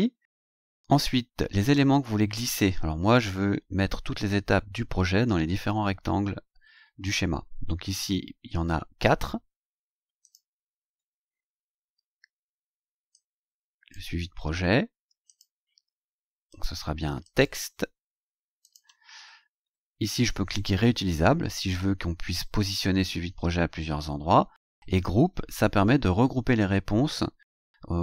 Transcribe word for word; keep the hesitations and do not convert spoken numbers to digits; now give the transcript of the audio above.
Ensuite, les éléments que vous voulez glisser. Alors moi, je veux mettre toutes les étapes du projet dans les différents rectangles du schéma. Donc ici, il y en a quatre. Le suivi de projet. Donc ce sera bien un texte. Ici, je peux cliquer réutilisable si je veux qu'on puisse positionner suivi de projet à plusieurs endroits. Et groupe, ça permet de regrouper les réponses